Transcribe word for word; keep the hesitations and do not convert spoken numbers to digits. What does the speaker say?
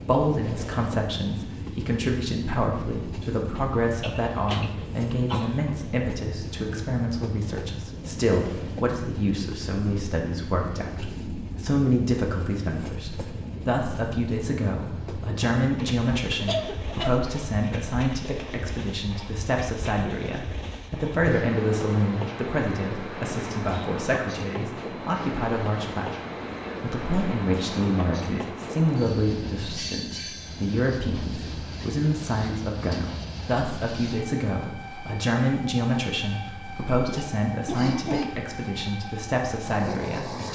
Bold in his conceptions, he contributed powerfully to the progress of that arm and gave an immense impetus to experimental researches. Still, what is the use of so many studies worked out? So many difficulties vanquished. Thus, a few days ago, a German geometrician proposed to send a scientific expedition to the steppes of Siberia. At the further end of the saloon, the president, assisted by four secretaries, occupied a large platform. At the point in which the Americans, singularly distant the Europeans, was in the science of gunnery. Thus, a few days ago, a German geometrician proposed to send a scientific expedition to the steppes of Siberia.